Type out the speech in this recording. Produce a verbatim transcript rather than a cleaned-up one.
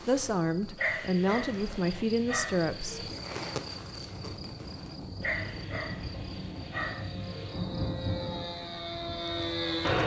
Thus armed, and mounted with my feet in the stirrups,